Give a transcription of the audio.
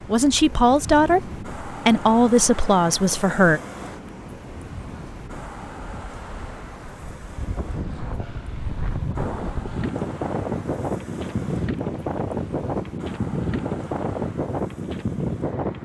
Wasn't she Paul's daughter? And all this applause was for her.